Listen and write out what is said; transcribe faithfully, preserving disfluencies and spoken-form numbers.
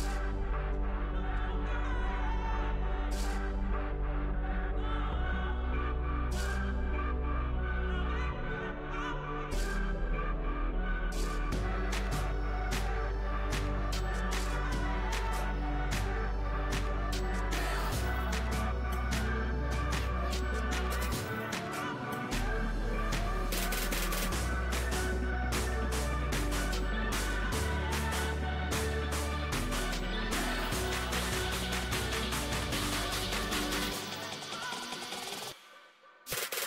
(no speech)